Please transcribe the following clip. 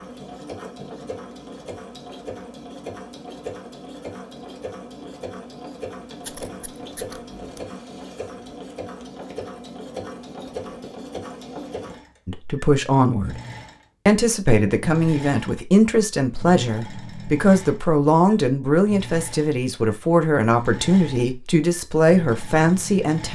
To push onward. Anticipated the coming event with interest and pleasure because the prolonged and brilliant festivities would afford her an opportunity to display her fancy and